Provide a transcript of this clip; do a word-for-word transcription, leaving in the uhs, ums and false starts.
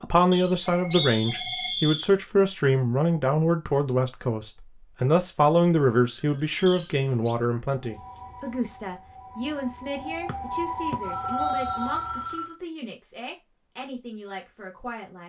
Upon the other side of the range he would search for a stream running downward toward the west coast, and thus following the rivers he would be sure of game and water in plenty. Augusta, you and Smid here, the two Caesars, and we'll make Mok the chief of the eunuchs, eh? Anything you like for a quiet life.